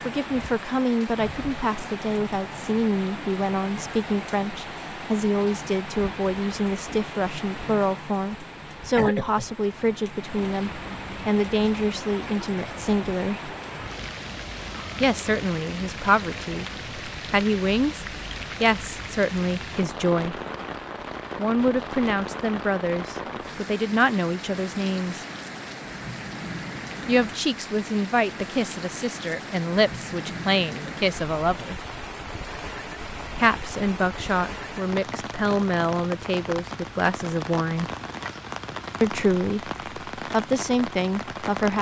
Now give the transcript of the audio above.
"Forgive me for coming, but I couldn't pass the day without seeing you," he went on, speaking French, as he always did, to avoid using the stiff Russian plural form, so impossibly frigid between them, and the dangerously intimate singular. Yes, certainly, his poverty. Had he wings? Yes, certainly, his joy. One would have pronounced them brothers, but they did not know each other's names. You have cheeks which invite the kiss of a sister, and lips which claim the kiss of a lover. Caps and buckshot were mixed pell-mell on the tables with glasses of wine. Truly, of the same thing, of her